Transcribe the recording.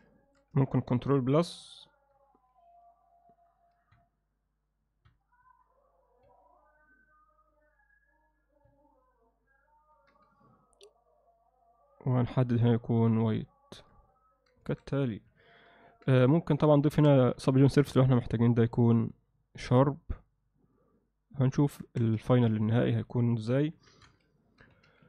ممكن كنترول بلس وهنحدد هنا يكون وايت كالتالي. ممكن طبعا نضيف هنا سب سيرفيس لو احنا محتاجين ده يكون شارب. هنشوف الفاينل النهائي هيكون ازاي.